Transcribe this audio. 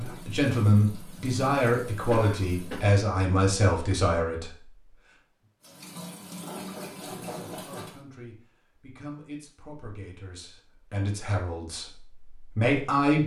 Gentlemen, desire equality as I myself desire it. Our country become its propagators and its heralds. May I